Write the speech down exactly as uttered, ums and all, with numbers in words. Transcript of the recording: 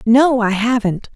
No, I haven't.